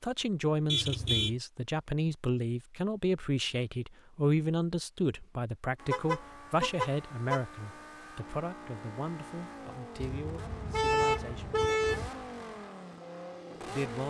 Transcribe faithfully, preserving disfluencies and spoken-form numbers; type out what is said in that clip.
Such enjoyments as these, the Japanese believe, cannot be appreciated or even understood by the practical, rush-ahead American, the product of the wonderful but material civilization. The